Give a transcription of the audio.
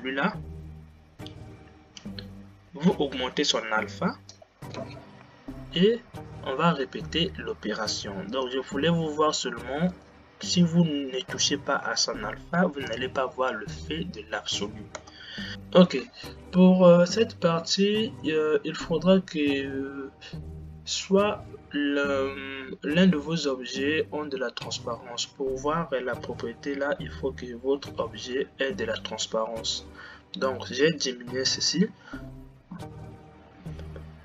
Celui-là, vous augmentez son alpha et on va répéter l'opération. Donc je voulais vous voir seulement, si vous ne touchez pas à son alpha, vous n'allez pas voir le fait de l'absolu. Ok, pour cette partie, il faudra que soit l'un de vos objets ont de la transparence. Pour voir la propriété là, il faut que votre objet ait de la transparence. Donc j'ai diminué ceci.